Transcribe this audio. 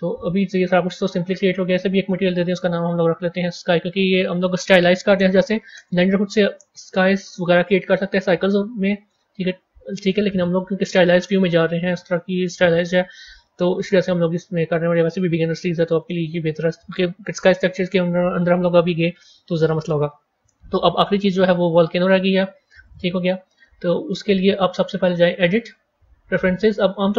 तो अभी ये सारा कुछ तो सिंपली क्रिएट हो गया। ऐसे भी एक मटेरियल देते हैं, उसका नाम हम लोग रख लेते हैं स्काई, क्योंकि ये हम लोग स्टाइलाइज करते हैं, जैसे ब्लेंडर खुद से स्काइज वगैरह क्रिएट कर सकते हैं साइकिल्स में, ठीक है। लेकिन हम लोग क्योंकि स्टाइलाइज व्यू में जा रहे हैं, इस तरह की स्टाइलाइज है, तो इस वजह से हम लोग इसमें कर रहे हैं। वैसे भी बिगिनर सीरीज है तो आपके लिए ये बेहतर है, क्योंकि स्काई स्ट्रक्चर के अंदर हम लोग अभी गए तो ज़रा मसला होगा। तो अब आखिरी चीज़ जो है वो वोल्केनो रह गई है, ठीक हो गया। तो उसके लिए आप सबसे पहले जाए एडिट प्रेफरेंसेस। अब आमतौर